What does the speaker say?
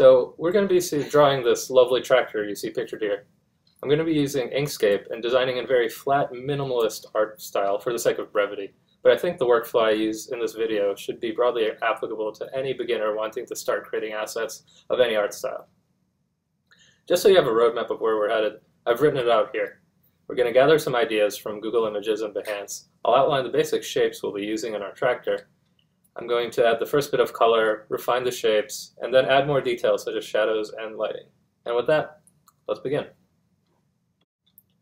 So we're going to be drawing this lovely tractor you see pictured here. I'm going to be using Inkscape and designing in a very flat, minimalist art style for the sake of brevity. But I think the workflow I use in this video should be broadly applicable to any beginner wanting to start creating assets of any art style. Just so you have a roadmap of where we're headed, I've written it out here. We're going to gather some ideas from Google Images and Behance. I'll outline the basic shapes we'll be using in our tractor. I'm going to add the first bit of color, refine the shapes, and then add more details such as shadows and lighting. And with that, let's begin.